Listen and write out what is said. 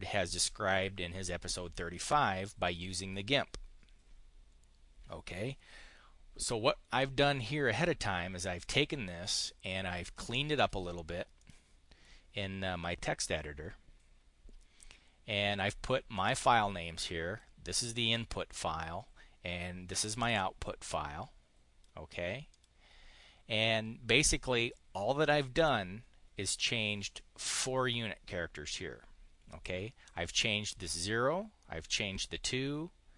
has described in his episode 35 by using the GIMP. Okay, so what I've done here ahead of time is I've taken this and I've cleaned it up a little bit in my text editor, and I've put my file names here. This is the input file and this is my output file. Okay, and basically all that I've done is changed 4 unit characters here. Okay, I've changed the 0, I've changed the 2,